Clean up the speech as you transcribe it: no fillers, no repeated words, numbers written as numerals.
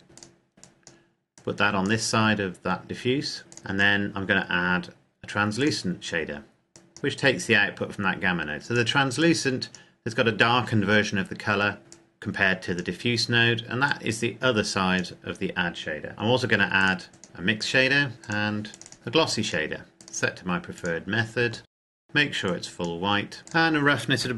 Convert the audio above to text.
Put that on this side of that diffuse, and then I'm going to add a translucent shader, which takes the output from that gamma node. So the translucent has got a darkened version of the color compared to the diffuse node, and that is the other side of the add shader. I'm also going to add a mix shader and a glossy shader, set to my preferred method. Make sure it's full white, and a roughness at